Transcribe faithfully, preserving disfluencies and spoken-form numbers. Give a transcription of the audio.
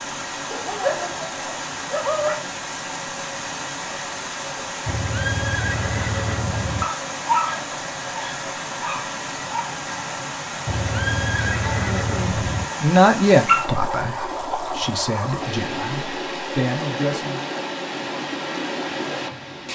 Not yet, Papa, she said gently. Then just